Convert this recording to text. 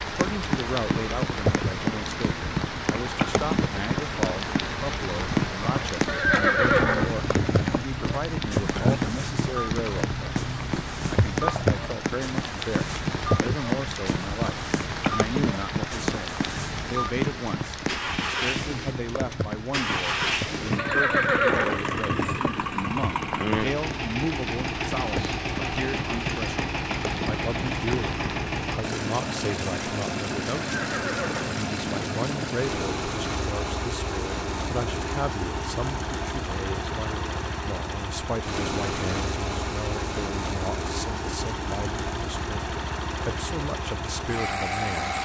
According to the route laid out for me by General Staker, I was to stop at Niagara Falls, Buffalo, and Rochester on my way to New York, and he provided me with all the necessary railroad fare. I confess that I felt very much embarrassed, never more so in my life, and I knew not what to say. They obeyed at once. Scarcely had they left by one door, when the clerk at the other was ready, and the monk, pale, immovable, solemn, appeared on the threshold. "I love you dearly. I will not save life or honor without you. And it is my one great hope as regards this girl that I should have you in some future day as my No, in spite of his white hands and his well formed locks and the silk lining of his coat, had so much of the spirit of a man